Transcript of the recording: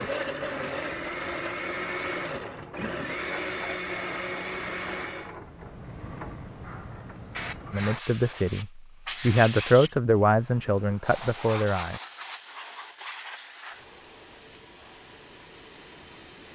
In the midst of the city, we had the throats of their wives and children cut before their eyes.